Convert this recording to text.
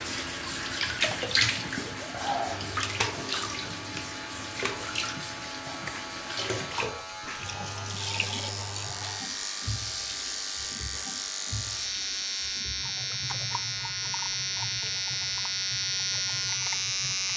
(no speech)